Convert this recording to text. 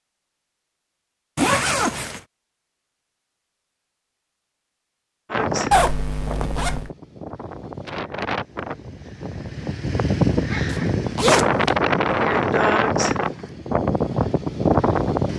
(no speech)